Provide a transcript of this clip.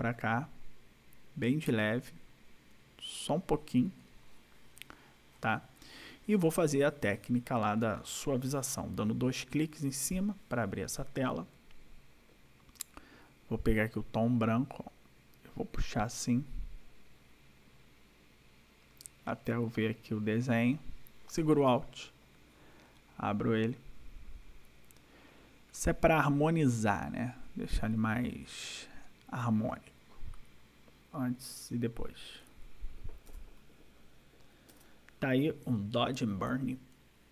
pra cá, bem de leve, só um pouquinho, tá? E vou fazer a técnica lá da suavização, dando 2 cliques em cima para abrir essa tela. Vou pegar aqui o tom branco, ó. Eu vou puxar assim, até eu ver aqui o desenho, seguro o Alt, abro ele. Isso é para harmonizar, né? Deixar ele mais harmônico, antes e depois. Tá aí um Dodge and Burn